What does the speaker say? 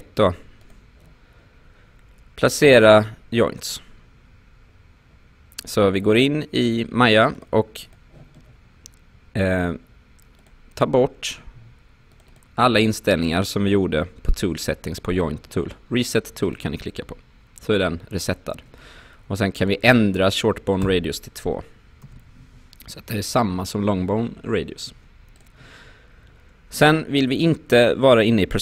Då. Placera joints. Så vi går in i Maya och tar bort alla inställningar som vi gjorde på tool settings på joint tool. Reset tool kan ni klicka på. Så är den resetad. Och sen kan vi ändra short bone radius till 2. Så att det är samma som long bone radius. Sen vill vi inte vara inne i